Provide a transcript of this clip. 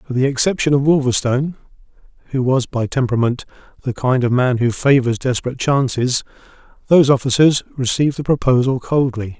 With the exception of Wolverstone, who was by temperament the kind of man who favours desperate chances, those officers received the proposal coldly.